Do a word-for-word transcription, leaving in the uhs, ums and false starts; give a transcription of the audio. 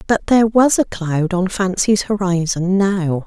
But there was a cloud on Fancy's horizon now.